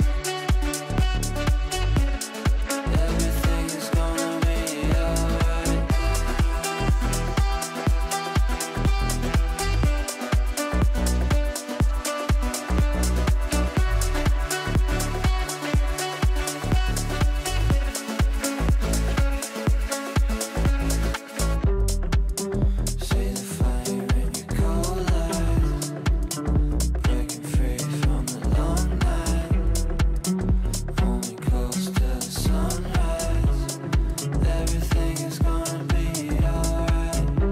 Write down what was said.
(no speech)